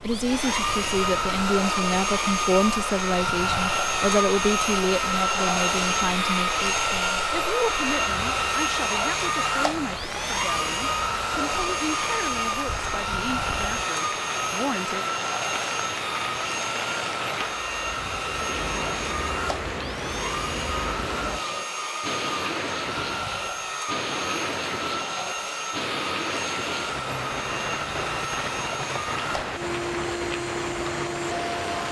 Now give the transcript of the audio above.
It is easy to perceive that the Indians will never conform to civilization, or that it will be too late whenever they may be inclined to make great change. If you will permit me, I shall be happy to show you my picture gallery, composed entirely of works by the ancient masters. Warranted.